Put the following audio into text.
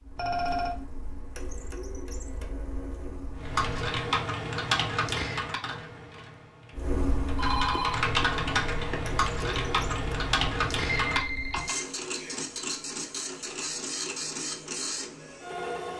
(no speech)